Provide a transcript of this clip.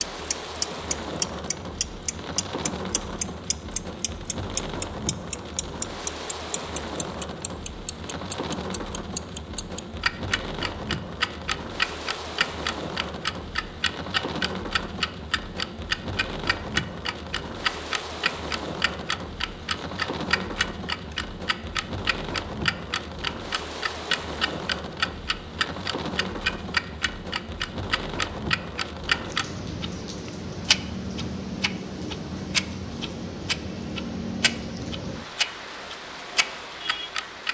(no speech)